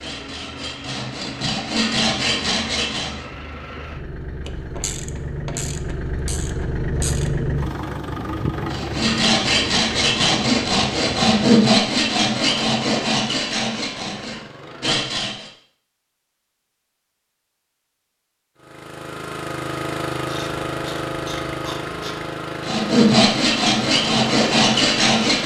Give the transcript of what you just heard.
(no speech)